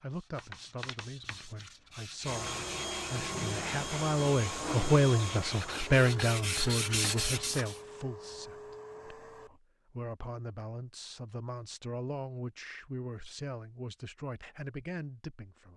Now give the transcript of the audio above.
I looked up in startled amazement when I saw, half a mile away, a whaling vessel bearing down toward me with her sail full set. Whereupon the balance of the monster along which we were sailing was destroyed, and it began dipping from